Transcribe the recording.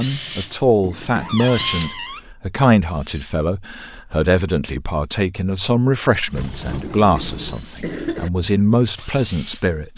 a tall, fat merchant, a kind-hearted fellow, had evidently partaken of some refreshments and a glass of something, and was in most pleasant spirits.